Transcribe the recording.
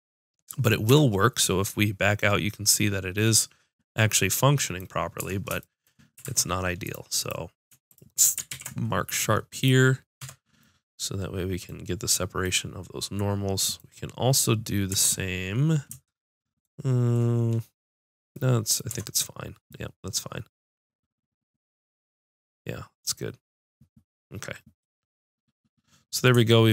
but it will work. So if we back out, you can see that it is actually functioning properly, but it's not ideal. So let's mark sharp here, so that way we can get the separation of those normals. We can also do the same. No, I think it's fine. Yeah, that's fine. Yeah, that's good. Okay. So there we go.